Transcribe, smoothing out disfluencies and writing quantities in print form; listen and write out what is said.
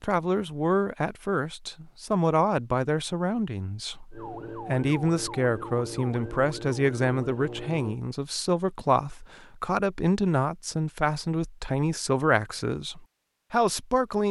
Travelers were, at first, somewhat awed by their surroundings, and even the Scarecrow seemed impressed as he examined the rich hangings of silver cloth, caught up into knots and fastened with tiny silver axes. "How sparkling